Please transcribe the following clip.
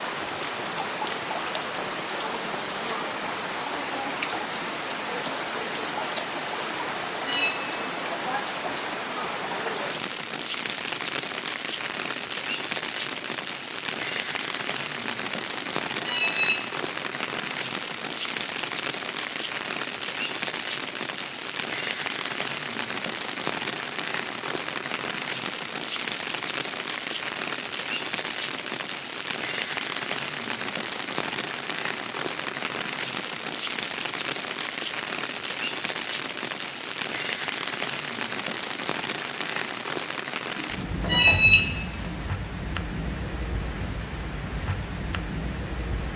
(no speech)